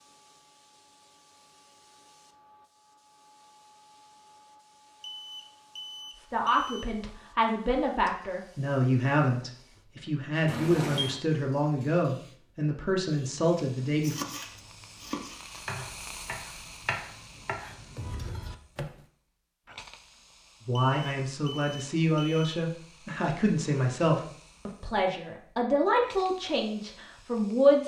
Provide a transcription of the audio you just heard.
The occupant has a benefactor. No, you haven't. If you had, you would have understood her long ago, and the person insulted the day before. Why I am so glad to see you, Alyosha. I couldn't say myself. Pleasure. A delightful change from woods